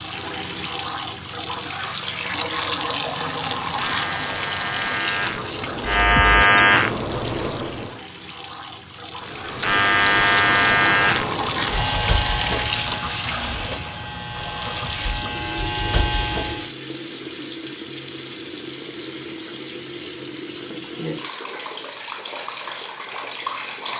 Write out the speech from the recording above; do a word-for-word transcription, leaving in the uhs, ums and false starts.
(no speech)